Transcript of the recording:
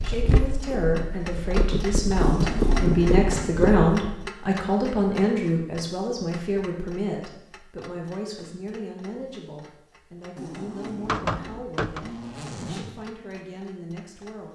Shaken with terror and afraid to dismount and be next the ground, I called upon Andrew as well as my fear would permit, but my voice was nearly unmanageable, and I could do little more than howl with it. I should find her again in the next world.